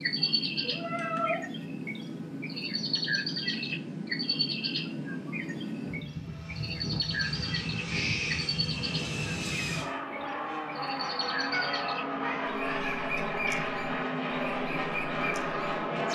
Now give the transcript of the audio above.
(no speech)